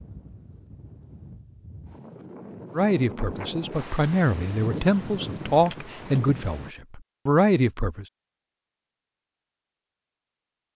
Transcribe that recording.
Variety of purposes, but primarily they were temples of talk and good fellowship. Variety of purpose.